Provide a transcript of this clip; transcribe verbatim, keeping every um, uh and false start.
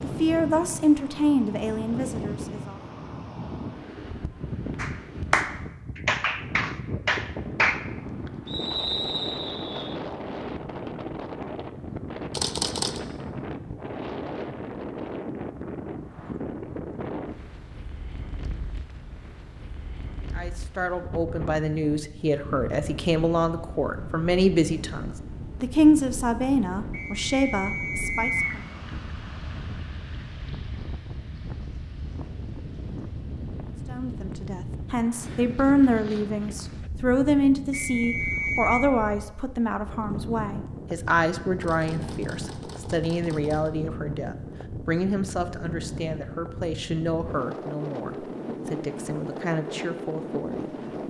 The fear thus entertained of alien visitors is all. Startled open by the news he had heard as he came along the court from many busy tongues. The kings of Sabena, or Sheba, spice. Stoned them to death. Hence, they burn their leavings, throw them into the sea, or otherwise put them out of harm's way. His eyes were dry and fierce, studying the reality of her death, bringing himself to understand that her place should know her no more, said Dixon with a kind of cheerful authority.